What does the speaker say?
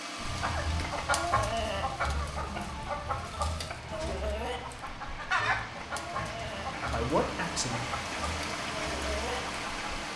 By what accident